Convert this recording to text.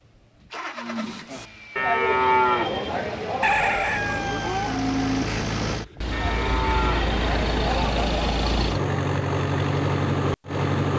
(no speech)